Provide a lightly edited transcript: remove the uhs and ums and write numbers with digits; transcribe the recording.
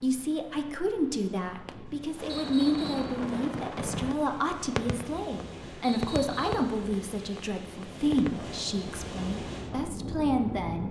You see, I couldn't do that, because it would mean that I believe that Estrella ought to be a slave. And of course, I don't believe such a dreadful thing, she explained. Best plan, then,